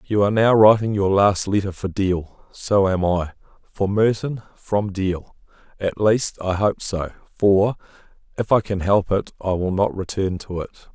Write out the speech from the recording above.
You are now writing your last letter for Deal. So am I. For Merton, from Deal. At least I hope so, for, if I can help it, I will not return to it.